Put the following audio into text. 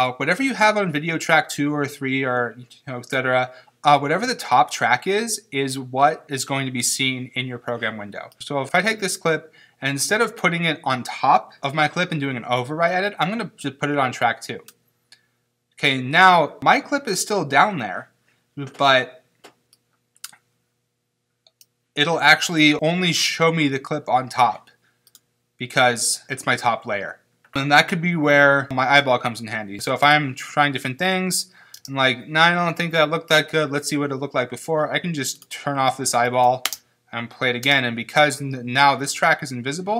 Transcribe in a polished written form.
whatever you have on video track 2 or 3 or etc., whatever the top track is what is going to be seen in your program window. So if I take this clip and instead of putting it on top of my clip and doing an overwrite edit, I'm going to just put it on track 2. Okay, now my clip is still down there, but it'll actually only show me the clip on top because it's my top layer. And that could be where my eyeball comes in handy. So if I'm trying different things, I'm like, no, I don't think that looked that good. Let's see what it looked like before. I can just turn off this eyeball and play it again. And because now this track is invisible,